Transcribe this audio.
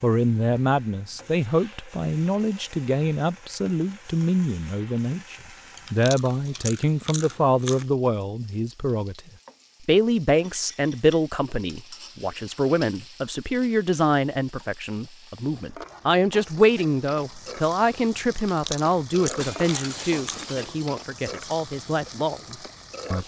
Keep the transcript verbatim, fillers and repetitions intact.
For in their madness they hoped by knowledge to gain absolute dominion over nature, thereby taking from the Father of the world his prerogative. Bailey, Banks and Biddle Company, watches for women of superior design and perfection of movement. I am just waiting, though, till I can trip him up, and I'll do it with a vengeance too, so that he won't forget it all his life long. But